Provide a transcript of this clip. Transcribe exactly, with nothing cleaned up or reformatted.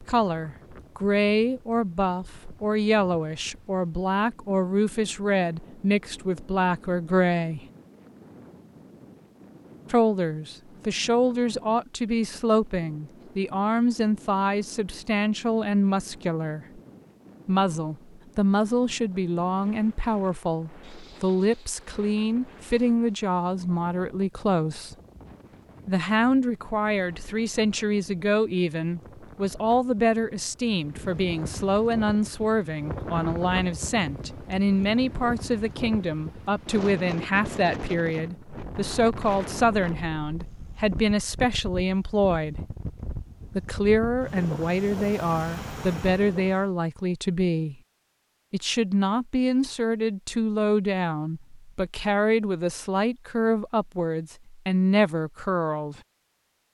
Color: gray or buff or yellowish or black or rufous red mixed with black or gray. Shoulders: the shoulders ought to be sloping, the arms and thighs substantial and muscular. Muzzle: the muzzle should be long and powerful, the lips clean, fitting the jaws moderately close. The hound required three centuries ago even was all the better esteemed for being slow and unswerving on a line of scent, and in many parts of the kingdom, up to within half that period, the so-called southern hound had been especially employed. The clearer and whiter they are, the better they are likely to be. It should not be inserted too low down, but carried with a slight curve upwards and never curled.